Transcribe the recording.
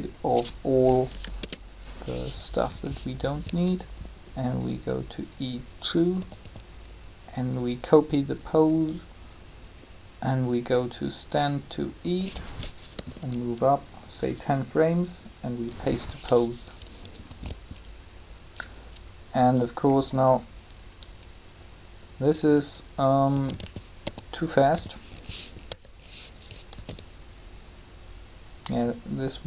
of all the stuff that we don't need, and we go to E2 and we copy the pose, and we go to stand to eat and move up, say 10 frames, and we paste the pose. And of course now this is too fast. Yeah, this